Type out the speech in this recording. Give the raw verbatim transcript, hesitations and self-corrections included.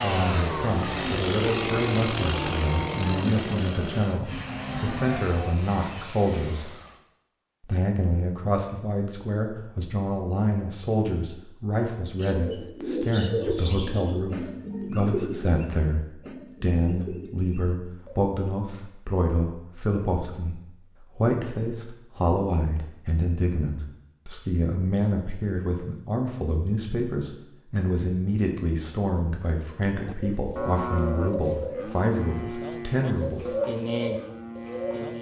on the front with a little gray mustache man in the uniform of a general, the center of a knot of soldiers. Diagonally across the wide square was drawn a line of soldiers, rifles ready, staring up at the hotel roof. Guards sat there. Dan, Lieber, Bogdanov, Broida, Filipovsky. White-faced, hollow-eyed, and indignant. A man appeared with an armful of newspapers and was immediately stormed by frantic people offering a ruble, five rubles, ten rubles.